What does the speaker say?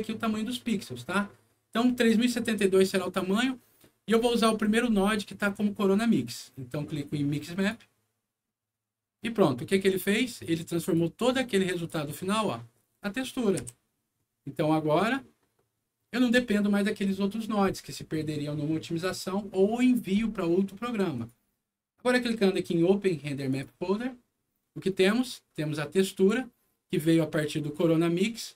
aqui o tamanho dos pixels, tá? Então, 3072 será o tamanho. E eu vou usar o primeiro node que está como Corona Mix. Então, clico em Mix Map. E pronto. O que ele fez? Ele transformou todo aquele resultado final, ó, na textura. Então, agora, eu não dependo mais daqueles outros nodes que se perderiam numa otimização ou envio para outro programa. Agora, clicando aqui em Open Render Map Folder, o que temos? Temos a textura, que veio a partir do Corona Mix,